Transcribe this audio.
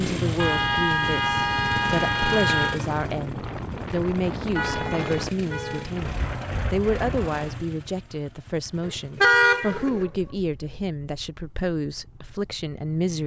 into the world doing this, that pleasure is our end, though we make use of divers means to attain it, they would otherwise be rejected at the first motion. For who would give ear to him that should propose affliction and misery